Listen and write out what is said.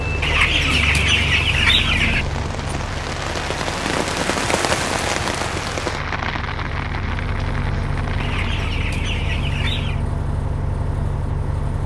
(no speech)